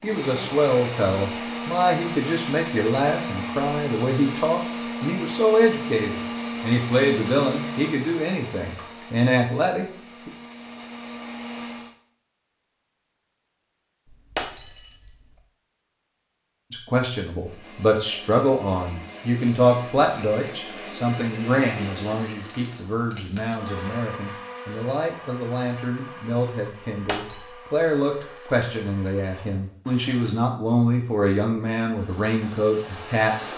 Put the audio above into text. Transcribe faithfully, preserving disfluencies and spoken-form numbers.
He was a swell fellow. My, he could just make you laugh and cry the way he talked, and he was so educated. And he played the villain. He could do anything. And athletic. It's questionable, but struggle on. You can talk Plattdeutsch, something grand as long as you keep the verbs and nouns in American. In the light of the lantern Milt had kindled, Claire looked questioningly at him. When she was not lonely for a young man with a raincoat, a hat,